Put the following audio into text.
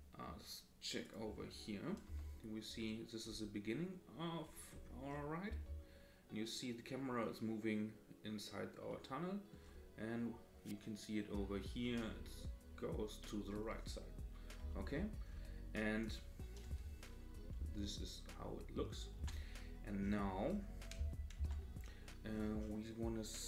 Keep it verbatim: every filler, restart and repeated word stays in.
uh, check over here. We see this is the beginning of our ride. And you see the camera is moving inside our tunnel, and you can see it over here. It goes to the right side. Okay, and this is how it looks. And now uh, we want to